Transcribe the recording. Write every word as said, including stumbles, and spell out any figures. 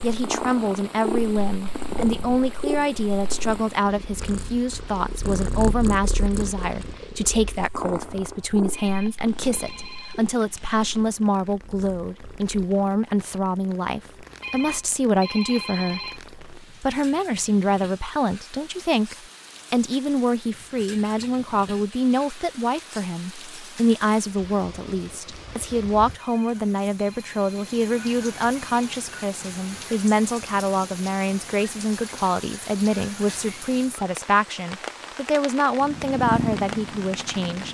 yet he trembled in every limb, and the only clear idea that struggled out of his confused thoughts was an overmastering desire to take that cold face between his hands and kiss it until its passionless marble glowed into warm and throbbing life. I must see what I can do for her. But her manner seemed rather repellent, don't you think? And even were he free, Magdalen Crawford would be no fit wife for him, in the eyes of the world at least. As he had walked homeward the night of their betrothal, he had reviewed with unconscious criticism his mental catalogue of Marian's graces and good qualities, admitting, with supreme satisfaction, that there was not one thing about her that he could wish changed.